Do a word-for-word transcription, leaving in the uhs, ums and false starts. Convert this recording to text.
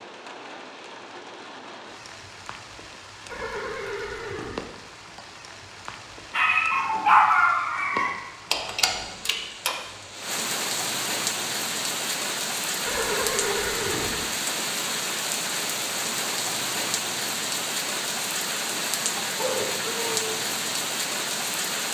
(no speech)